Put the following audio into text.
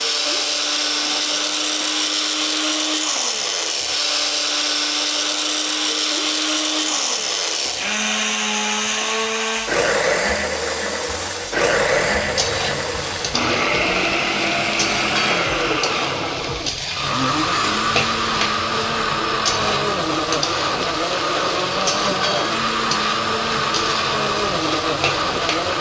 (no speech)